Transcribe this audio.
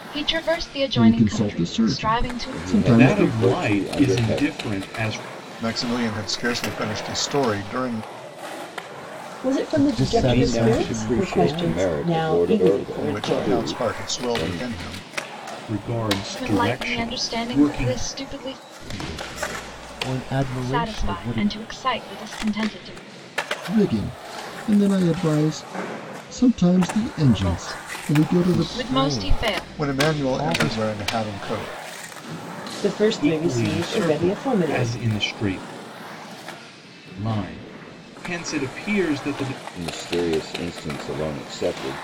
He traversed the adjoining country, striving to... That of light is indifferent as... Maximilian had scarcely finished his story during... Was it from the dejected spirits? Were questions now eagerly put in which the Count's heart had swelled within him. Regards direction, working... this stupidly... satisfied and to excite the discontented to... rigging, and then I advise sometimes the engines, and we go to the... With most he failed. When Emmanuel enters wearing a hat and coat. The first thing received a ready affirmative. As in the straight line. Hence it appears that the mysterious instance alone accepted